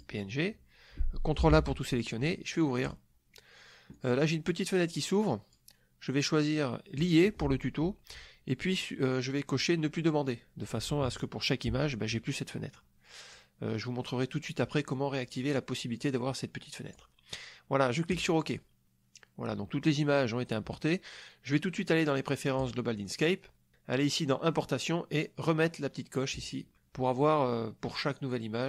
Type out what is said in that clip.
PNG. CTRL A pour tout sélectionner, je fais ouvrir. Là j'ai une petite fenêtre qui s'ouvre, je vais choisir lier pour le tuto, et puis je vais cocher ne plus demander, de façon à ce que pour chaque image, j'ai plus cette fenêtre. Je vous montrerai tout de suite après comment réactiver la possibilité d'avoir cette petite fenêtre. Voilà, je clique sur OK. Voilà, donc toutes les images ont été importées. Je vais tout de suite aller dans les préférences globales d'Inkscape, aller ici dans Importation et remettre la petite coche ici pour avoir pour chaque nouvelle image